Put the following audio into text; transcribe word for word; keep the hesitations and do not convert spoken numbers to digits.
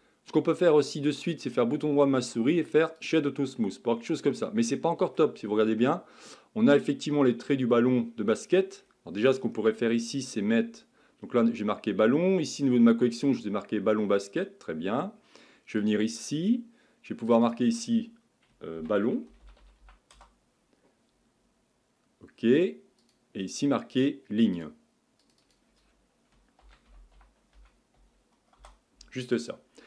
Ce qu'on peut faire aussi de suite, c'est faire bouton droit ma souris et faire Shade Auto Smooth, pour quelque chose comme ça. Mais c'est pas encore top, si vous regardez bien. On a effectivement les traits du ballon de basket. Alors déjà, ce qu'on pourrait faire ici, c'est mettre... Donc là, j'ai marqué ballon. Ici, au niveau de ma collection, je vous ai marqué ballon basket. Très bien. Je vais venir ici. Je vais pouvoir marquer ici euh, ballon. OK. Et ici, marquer ligne. Juste ça.